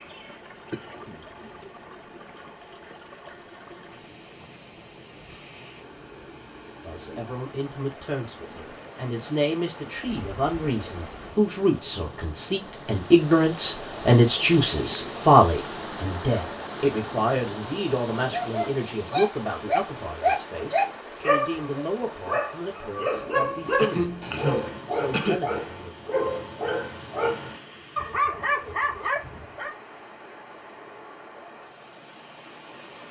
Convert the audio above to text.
Was ever on intimate terms with him, and its name is the tree of unreason, whose roots are conceit and ignorance, and its juices folly and death. It required indeed all the masculine energy of look about the upper part of his face to redeem the lower part from the appearance of effeminacy so delicate.